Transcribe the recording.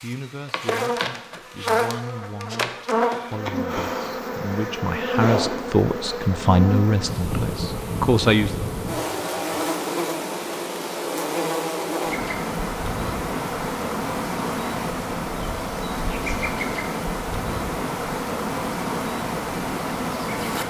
universe is one wide hollow in which my harassed thoughts can find no resting place. Of course I use them.